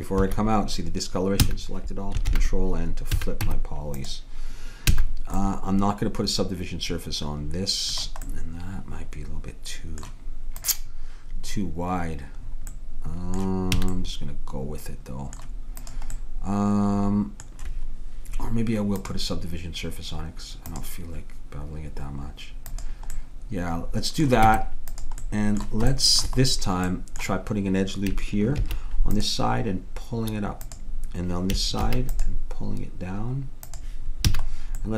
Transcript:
Before I come out, see the discoloration, select it all, Control N to flip my polys. I'm not going to put a subdivision surface on this, and that might be a little bit too wide. I'm just going to go with it though. Or maybe I will put a subdivision surface on it because I don't feel like beveling it that much. Yeah, let's do that. And let's this time try putting an edge loop here on this side and pulling it up, and on this side and pulling it down.